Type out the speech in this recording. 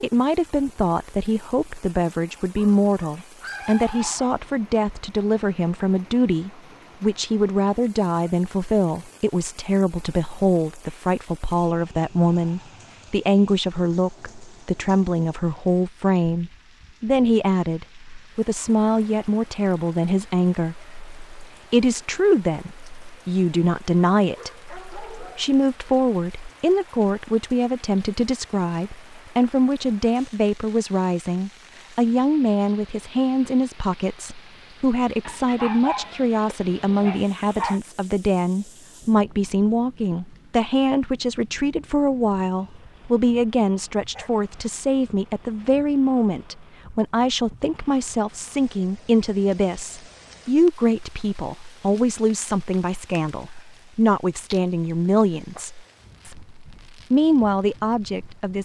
It might have been thought that he hoped the beverage would be mortal, and that he sought for death to deliver him from a duty which he would rather die than fulfill. It was terrible to behold the frightful pallor of that woman, the anguish of her look, the trembling of her whole frame. Then he added, with a smile yet more terrible than his anger, "It is true, then. You do not deny it." She moved forward. In the court which we have attempted to describe, and from which a damp vapor was rising, a young man with his hands in his pockets, who had excited much curiosity among the inhabitants of the den, might be seen walking. The hand which has retreated for a while will be again stretched forth to save me at the very moment when I shall think myself sinking into the abyss. You great people always lose something by scandal, notwithstanding your millions. Meanwhile, the object of this